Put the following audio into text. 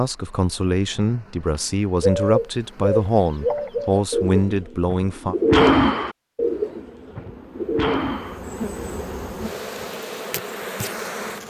task of consolation, de Bracy was interrupted by the horn, hoarse-winded blowing fire.